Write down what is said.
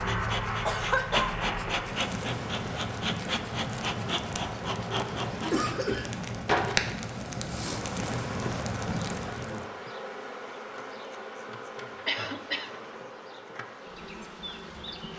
(no speech)